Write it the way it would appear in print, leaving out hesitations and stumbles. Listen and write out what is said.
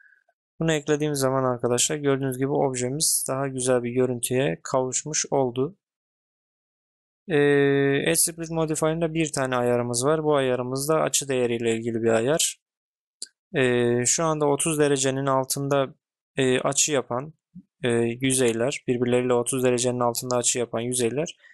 Bunu eklediğim zaman arkadaşlar gördüğünüz gibi objemiz daha güzel bir görüntüye kavuşmuş oldu. Edge Split Modifier'ında bir tane ayarımız var. Bu ayarımız da açı değeriyle ilgili bir ayar. Şu anda 30 derecenin altında açı yapan yüzeyler, birbirleriyle 30 derecenin altında açı yapan yüzeyler